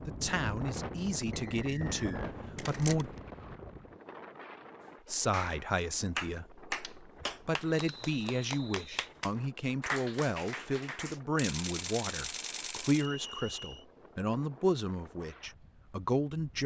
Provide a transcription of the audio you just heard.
The town is easy to get into, but more sighed Hyacinthia. But let it be as you wish. He came to a well filled to the brim with water, clear as crystal, and on the bosom of which a golden jar